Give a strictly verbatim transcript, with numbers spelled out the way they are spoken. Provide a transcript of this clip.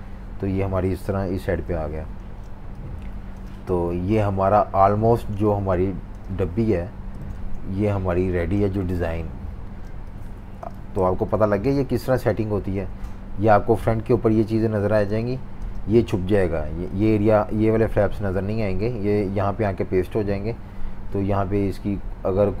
तो ये हमारी इस तरह इस साइड पे आ गया। तो ये हमारा ऑलमोस्ट जो हमारी डब्बी है ये हमारी रेडी है जो डिज़ाइन। तो आपको पता लग गया ये किस तरह सेटिंग होती है। ये आपको फ्रंट के ऊपर ये चीज़ें नज़र आ जाएंगी, ये छुप जाएगा, ये ये एरिया ये वाले फ्लैप्स नज़र नहीं आएंगे, ये यहाँ पे आके पेस्ट हो जाएंगे। तो यहाँ पे इसकी अगर